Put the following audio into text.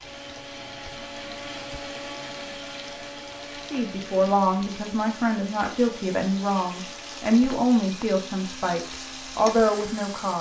See before long, because my friend is not guilty of any wrong, and you only feel some spite, although with no cause.